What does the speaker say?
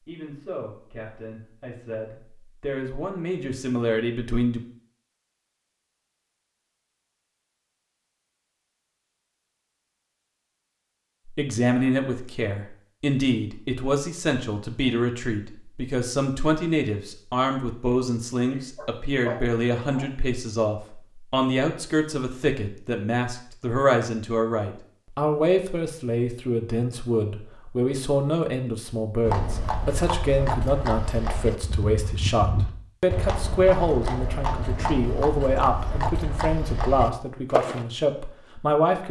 Even so, Captain, I said, there is one major similarity between examining it with care. Indeed, it was essential to beat a retreat, because some 20 natives, armed with bows and slings, appeared barely 100 paces off, on the outskirts of a thicket that masked the horizon to our right. Our way first lay through a dense wood, where we saw no end of small birds, but such game could not now tempt Fritz to waste his shot. We had cut square holes in the trunk of the tree all the way up and put in frames of glass that we got from the ship. My wife